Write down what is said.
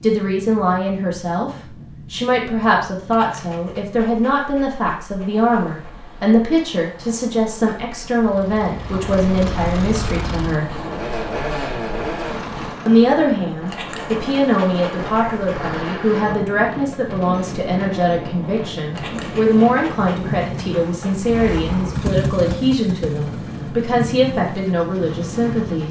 Did the reason lie in herself? She might perhaps have thought so if there had not been the facts of the armor, and the picture to suggest some external event which was an entire mystery to her. On the other hand, the Pianomi of the Popular Party, who had the directness that belongs to energetic conviction, were the more inclined to credit Tito with sincerity in his political adhesion to them, because he affected no religious sympathies.